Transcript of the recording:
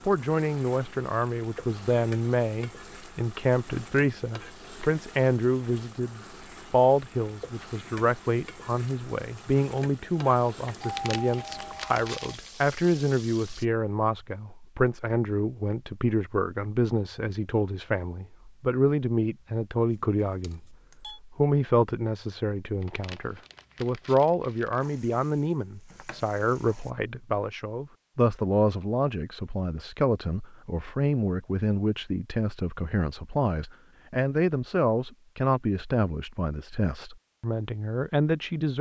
Before joining the Western Army, which was then, in May, encamped at Drissa, Prince Andrew visited Bald Hills, which was directly on his way, being only 2 miles off the Smolensk highroad. After his interview with Pierre in Moscow, Prince Andrew went to Petersburg on business, as he told his family, but really to meet Anatoly Kuryagin, whom he felt it necessary to encounter. "The withdrawal of your army beyond the Niemen, sire," replied Balashov. Thus the laws of logic supply the skeleton or framework within which the test of coherence applies, and they themselves cannot be established by this test. And that she deserved